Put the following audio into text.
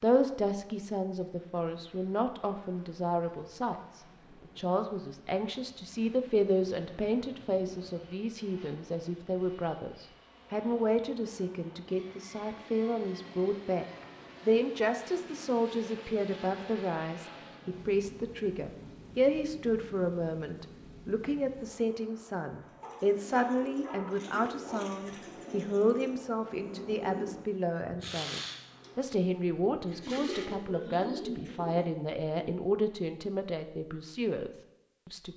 Those dusky sons of the forest were not often desirable sights, but Charles was as anxious to see the feathers and painted faces of these heathens as if they were brothers. Hadden waited a second to get the sight fair on his broad back. Then, just as the soldiers appeared above the rise, he pressed the trigger. Here he stood for a moment, looking at the setting sun. Then suddenly, and without a sound, he hurled himself into the abyss below and vanished. Mr. Henry Waters caused a couple of guns to be fired in the air in order to intimidate their pursuers.